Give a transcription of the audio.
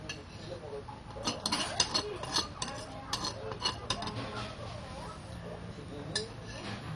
(no speech)